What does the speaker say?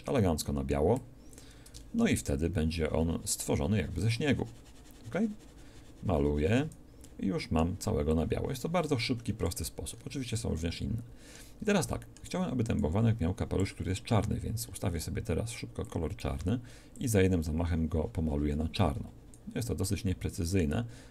elegancko na biało. No i wtedy będzie on stworzony jakby ze śniegu. Ok? Maluję i już mam całego na biało. Jest to bardzo szybki, prosty sposób. Oczywiście są również inne. I teraz tak, chciałem, aby ten bałwanek miał kapelusz, który jest czarny, więc ustawię sobie teraz szybko kolor czarny i za jednym zamachem go pomaluję na czarno. Jest to dosyć nieprecyzyjne,